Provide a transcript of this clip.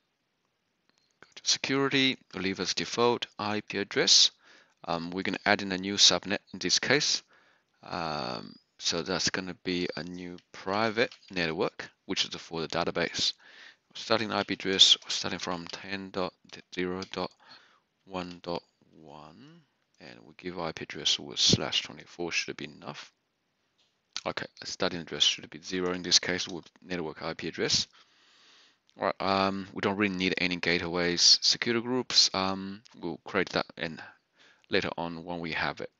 Go to security, leave as default IP address. We're going to add in a new subnet in this case. So that's going to be a new private network, which is for the database. Starting IP address, starting from 10.0.1.1, and we give IP address with /24 should be enough. Okay, starting address should be 0 in this case with network IP address. All right, we don't really need any gateways. Security groups, we'll create that and later on when we have it.